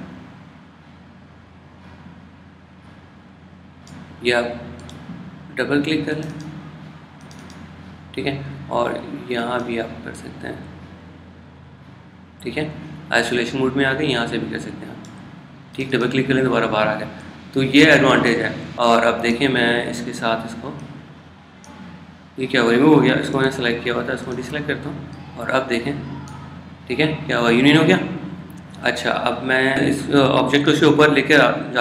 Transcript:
ये आप double click कर लें, ठीक है, और यहाँ भी आप कर सकते हैं, ठीक है। आइसोलेशन मोड में आ गए, यहाँ से भी कर सकते हैं, ठीक, डबल क्लिक कर लें, दोबारा बाहर आ गया। तो ये एडवांटेज है। और अब देखिए मैं इसके साथ इसको, ये क्या हुआ, रिमूव हो गया, इसको मैंने सेलेक्ट किया हुआ था, इसको डिसेलेक्ट करता हूँ और अब देखें, ठीक है, क्या हुआ, यूनियन हो गया। अच्छा, अब मैं इस ऑब्जेक्ट को उसके ऊपर लेकर